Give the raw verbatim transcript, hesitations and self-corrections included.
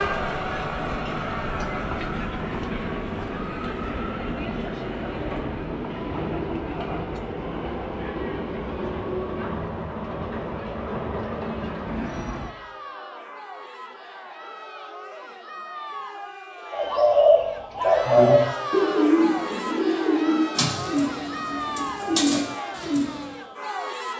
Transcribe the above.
(no speech)